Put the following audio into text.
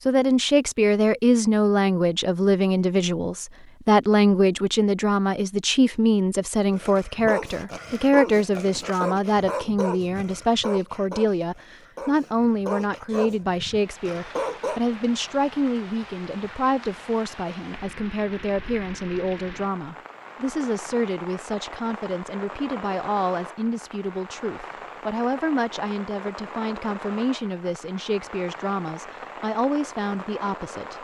So that in Shakespeare there is no language of living individuals, that language which in the drama is the chief means of setting forth character. The characters of this drama, that of King Lear and especially of Cordelia, not only were not created by Shakespeare, but have been strikingly weakened and deprived of force by him as compared with their appearance in the older drama. This is asserted with such confidence and repeated by all as indisputable truth. But however much I endeavored to find confirmation of this in Shakespeare's dramas, I always found the opposite.